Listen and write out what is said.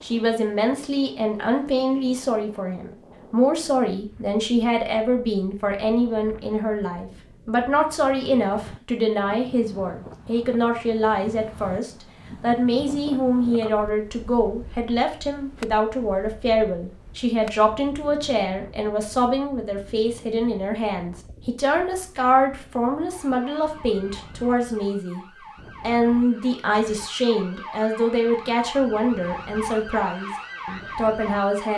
She was immensely and unfeignedly sorry for him, more sorry than she had ever been for anyone in her life, but not sorry enough to deny his worth. He could not realize at first that Maisie, whom he had ordered to go, had left him without a word of farewell. She had dropped into a chair and was sobbing with her face hidden in her hands. He turned a scarred, formless muddle of paint towards Maisie, and the eyes strained as though they would catch her wonder and surprise. Torpenhow's head